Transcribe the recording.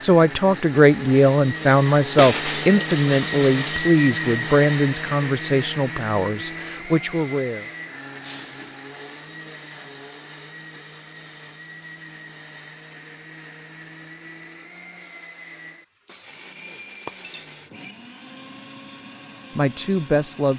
So I talked a great deal and found myself infinitely pleased with Brandon's conversational powers, which were rare. My two best-loved